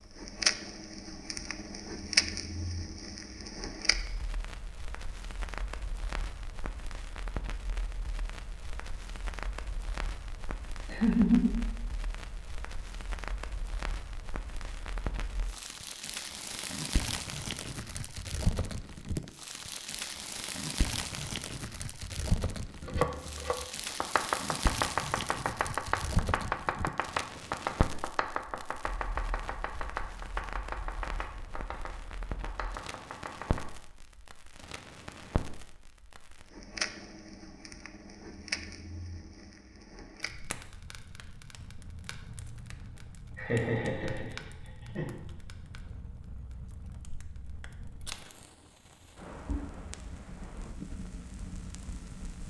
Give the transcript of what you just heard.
(no speech)